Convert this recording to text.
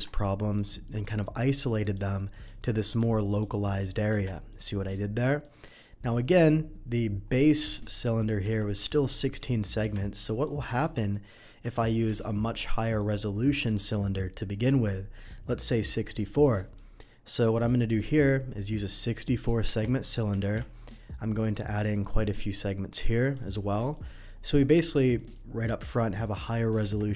problems and kind of isolated them to this more localized area. See what I did there? Now again, the base cylinder here was still 16 segments, so what will happen if I use a much higher resolution cylinder to begin with? Let's say 64. So what I'm going to do here is use a 64 segment cylinder. I'm going to add in quite a few segments here as well. So we basically right up front have a higher resolution